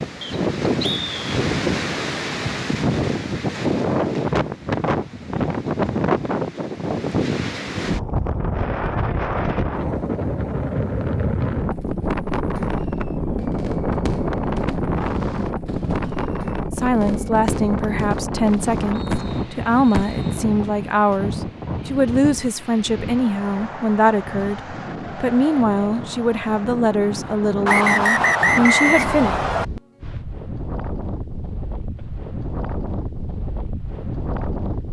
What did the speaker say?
Silence lasting perhaps 10 seconds. To Alma, it seemed like hours. She would lose his friendship anyhow when that occurred. But meanwhile, she would have the letters a little longer. When she had finished,